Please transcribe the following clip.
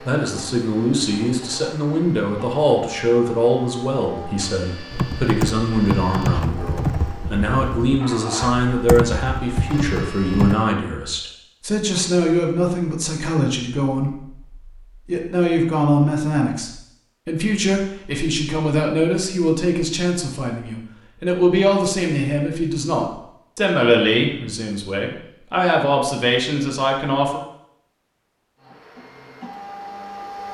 "That is the signal Lucy used to set in the window at the hall to show that all was well," he said, putting his unwounded arm around the girl. "And now it gleams as a sign that there is a happy future for you and I, dearest." "Said just now you have nothing but psychology to go on. Yet now you've gone on mathematics. In future, if he should come without notice, he will take his chance of finding you, and it will be all the same to him if he does not." "Similarly," resumes Wei, "I have observations as I can offer.